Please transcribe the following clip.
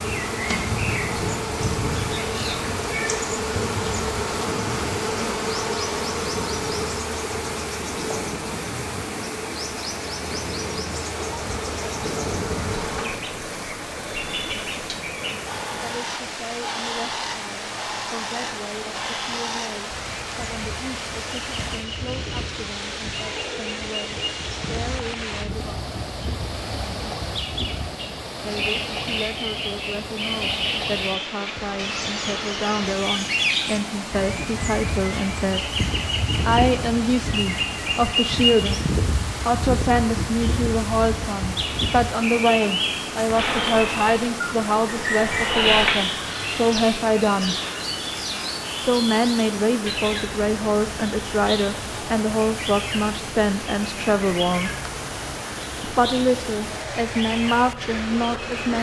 That walked past by and settled down thereon, and himself disciple, and said, I am Gisli, of the Shielding. Otto sendeth me to the Hallsong, but on the way I was to tell tidings to the houses west of the water, so have I done. So men made way before the grey horse and its rider, and the horse was much spent and travel-worn. But a little, as men marked him, not as men